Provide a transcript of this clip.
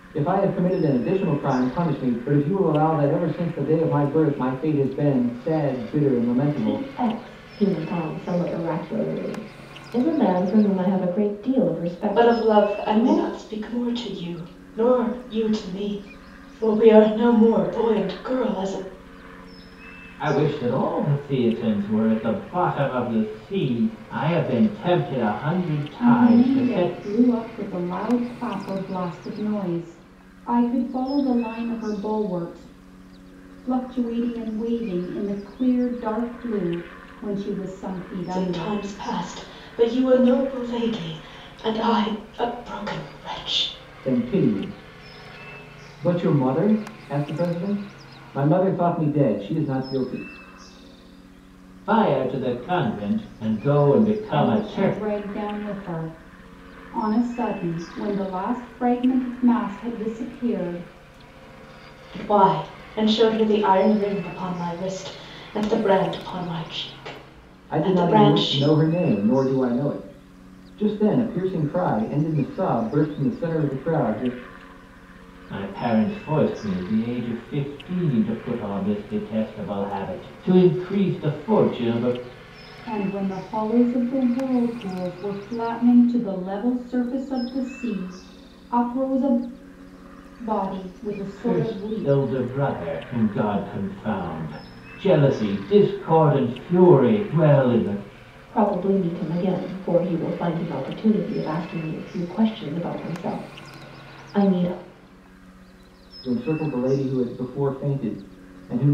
If I have committed an additional crime, punish me, but if you will allow that ever since the day of my birth, my fate has been sad, bitter, and lamentable. X, he went on, somewhat oracularly, is a man for whom I have a great deal of respect. But of love I may not speak more to you, nor you to me, for we are no more boy and girl as a... I wish that all the Theatans were at the bottom of the sea. I have been tempted 100 times to set... blew up with a loud clap or blast of noise. I could follow the line of her bulwarks, fluctuating and waving in the clear, dark blue when she was some feet under. Times passed, but you were noble lady, and I a broken wretch. Then pity you. But your mother? Asked the President. My mother thought me dead. She is not guilty. Fire to the convent and go and become a church. Dragged down with her. On a sudden, when the last fragment of mass had disappeared. Why? And showed her the iron ring upon my wrist and the brand upon my cheek. I did not even know her name, nor do I know it. Just then, a piercing cry, ended in a sob, burst from the center of the crowd. My parents forced me at the age of 15 to put on this detestable habit, to increase the fortune of a... And when the hollows of the whirlpools were flattening to the level surface of the sea, uprose a body with a sort of leap. Elder brother, whom God confound. Jealousy, discord, and fury dwell in the... Probably meet him again, for he will find an opportunity of asking me a few questions about himself. I need... to encircle the lady who had before fainted, and who